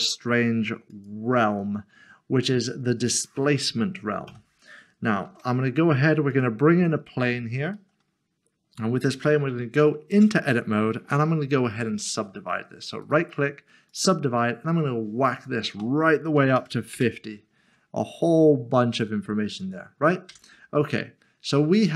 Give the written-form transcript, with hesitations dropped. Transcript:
strange realm, which is the displacement realm. Now, I'm going to go ahead, we're going to bring in a plane here. And with this plane, we're going to go into edit mode, and I'm going to go ahead and subdivide this. So right click, subdivide, and I'm going to whack this right the way up to 50. A whole bunch of information there, right? Okay, so we